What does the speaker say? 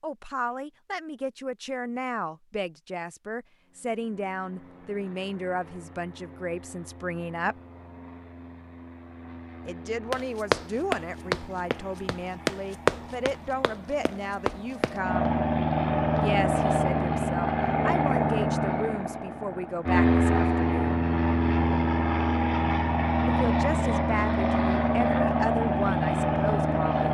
"Oh, Polly, let me get you a chair now," begged Jasper, setting down the remainder of his bunch of grapes and springing up. "It did when he was doing it," replied Toby manfully, "but it don't a bit now that you've come." "Yes," he said to himself, "I will engage the rooms before we go back this afternoon. I feel just as badly to leave every other one, I suppose, Polly.